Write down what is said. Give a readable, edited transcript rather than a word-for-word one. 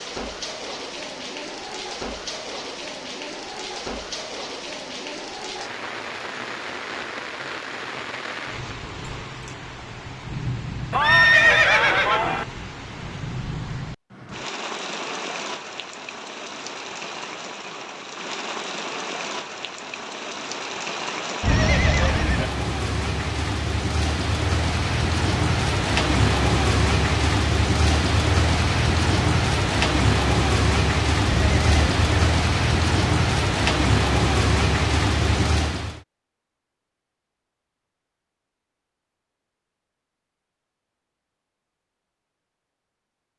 (no speech)